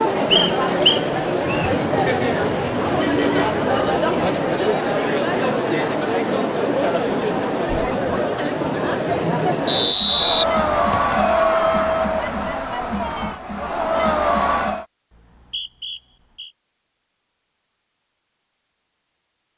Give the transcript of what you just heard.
(no speech)